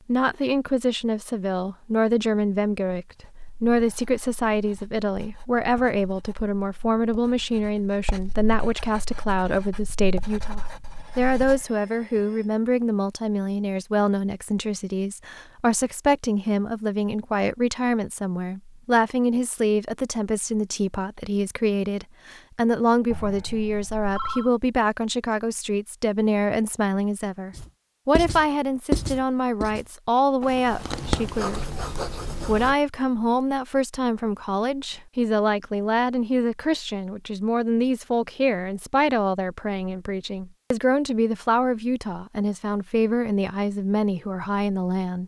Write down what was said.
Not the Inquisition of Seville, nor the German Wehmgericht, nor the secret societies of Italy were ever able to put a more formidable machinery in motion than that which cast a cloud over the state of Utah. There are those, however, who, remembering the multimillionaire's well-known eccentricities, are suspecting him of living in quiet retirement somewhere, laughing in his sleeve at the tempest in the teapot that he has created, and that long before the 2 years are up, he will be back on Chicago streets, debonair and smiling as ever. "What if I had insisted on my rights all the way up?" she quivered. "Would I have come home that first time from college? He's a likely lad, and he's a Christian, which is more than these folk here, in spite of all their praying and preaching. He has grown to be the flower of Utah, and has found favor in the eyes of many who are high in the land.